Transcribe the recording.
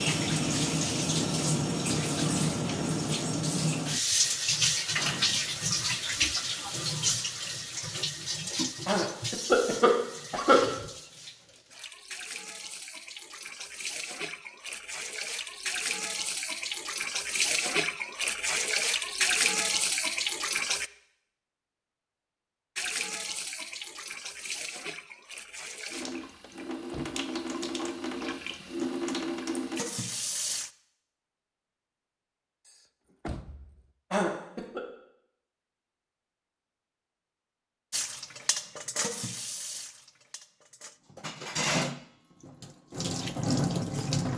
(no speech)